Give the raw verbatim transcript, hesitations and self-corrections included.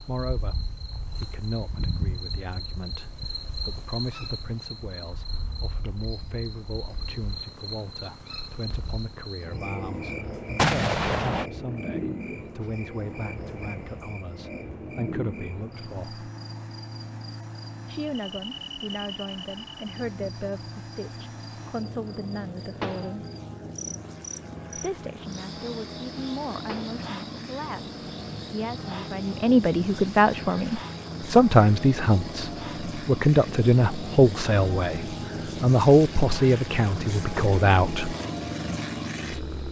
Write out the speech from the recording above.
Moreover, he cannot but agree with the argument that the promise of the Prince of Wales offered a more favourable opportunity for Walter to enter upon the career of arms, and perhaps some day to win his way back to rank and honours, than could have been looked for. Shielnagon, who now joined them and heard their bearful speech, consoled the nun with the following. This station master was even more unemotional than the last. He asked me if I knew anybody who could vouch for me. Sometimes these hunts were conducted in a wholesale way, and the whole posse of a county would be called out.